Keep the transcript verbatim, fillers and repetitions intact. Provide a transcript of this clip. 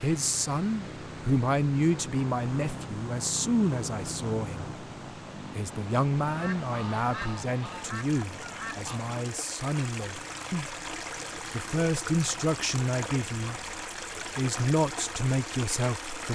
His son, whom I knew to be my nephew as soon as I saw him, is the young man I now present to you as my son-in-law. The first instruction I give you is not to make yourself the